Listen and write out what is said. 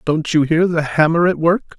Don't you hear the hammer at work?